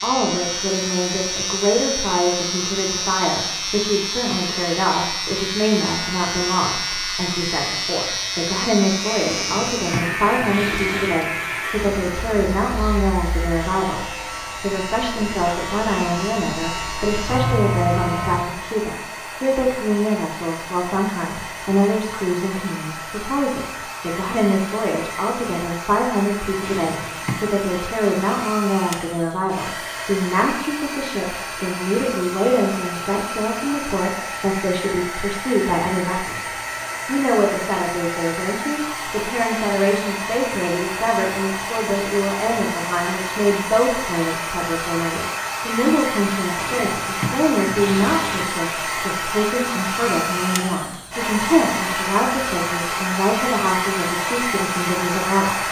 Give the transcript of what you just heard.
all of which would have made this a greater prize than he could inspire, which he'd certainly carried off if his mainmast had not been lost, as we said before. They got in this voyage altogether 500 pieces of eggs, so that they tarried not long thereafter their arrival. They refreshed themselves at one island or another, but especially at those on the south of Cuba. Here they careened their vessels while some hunt, and others cruised in canoes for prizes. They got in this voyage altogether 500 pieces of eggs, so that they tarried not long thereafter their arrival. Being masters of the ship, they immediately weighed anchor and set sail from the port, lest they should be pursued by other vessels. You know what the Saturdays are, don't you? The Terran Federation Space Navy discovered and explored the little airmen behind, which made both planets publicly known. The nimble tension of spirits, the Spaniards did not persist, but taken and heard of no more. The content was throughout the surface and right to the houses of the chief citizens of Isabella.